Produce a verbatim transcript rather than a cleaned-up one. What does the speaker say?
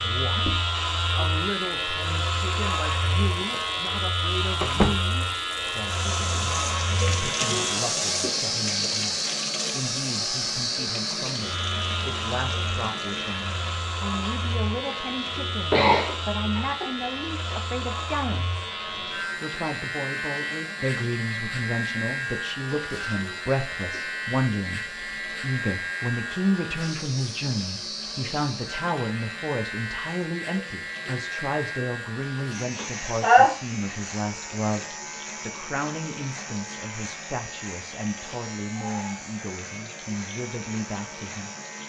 What? A little tame chicken like you, not afraid of me? Luckily, set him on his neck. Indeed, his conceit had crumbled. Its last drop was removed. I may be a little penny chicken, but I'm not in the least afraid of giants, replied the boy boldly. Their greetings were conventional, but she looked at him, breathless, wondering, eager. When the king returned from his journey, he found the tower in the forest entirely empty. As Trysdale grimly wrenched apart the seam of his last glove, the crowning instance of his fatuous and totally mourned egoism came vividly back to him.